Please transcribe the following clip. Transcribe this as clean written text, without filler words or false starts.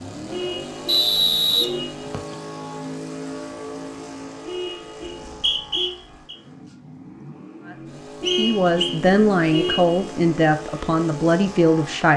He was then lying cold in death upon the bloody field of Shiloh.